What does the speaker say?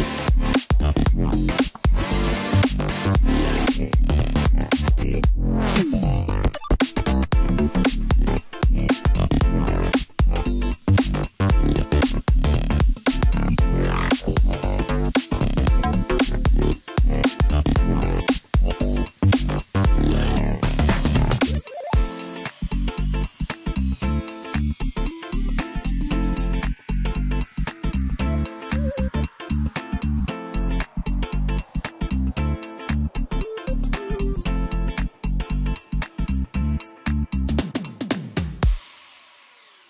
(no speech)